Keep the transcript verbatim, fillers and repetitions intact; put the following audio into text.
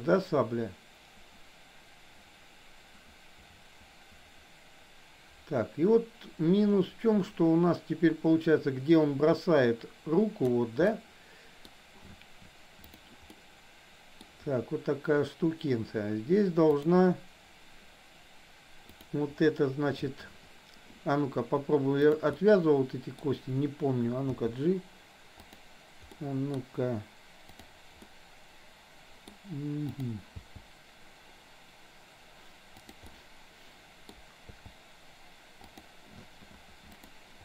Да, сабля. Так, и вот минус в чем, что у нас теперь получается, где он бросает руку, вот, да? Так, вот такая штукинка. Здесь должна вот это, значит, а ну-ка, попробую. Я отвязывал вот эти кости, не помню. А ну-ка, G. А ну-ка. Угу.